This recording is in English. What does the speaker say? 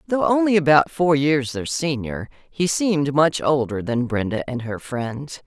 Though only about 4 years their senior, he seemed much older than Brenda and her friends.